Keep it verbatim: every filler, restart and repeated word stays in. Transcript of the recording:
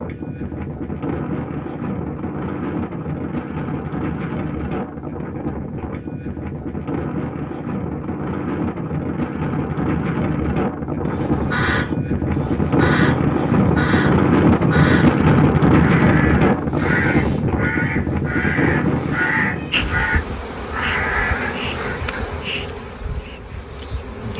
(no speech)